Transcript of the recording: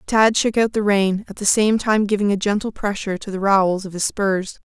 Tad shook out the rein, at the same time giving a gentle pressure to the rowels of his spurs.